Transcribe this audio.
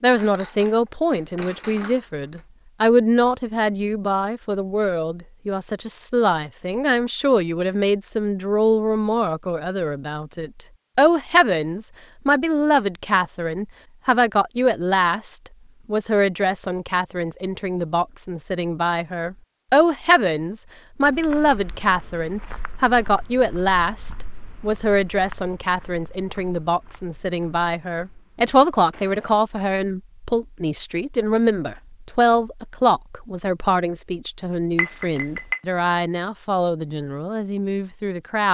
There was not a single point in which we differed. I would not have had you by for the world. You are such a sly thing, I am sure you would have made some droll remark or other about it. Oh, heavens! My beloved Catherine, have I got you at last? Was her address on Catherine's entering the box and sitting by her. Oh, heavens! My beloved Catherine, have I got you at last? Was her address on Catherine's entering the box and sitting by her. At 12 o'clock they were to call for her in Pulteney Street, and remember, 12 o'clock was her parting speech to her new friend. Her eye now followed the General as he moved through the crowd.